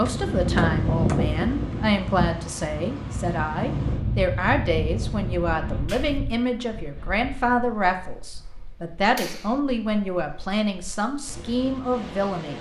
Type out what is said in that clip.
"Most of the time, old man, I am glad to say," said I. "There are days when you are the living image of your grandfather Raffles, but that is only when you are planning some scheme of villainy